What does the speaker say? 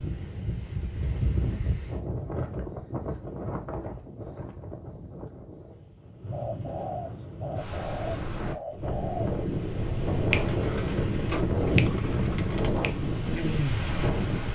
(no speech)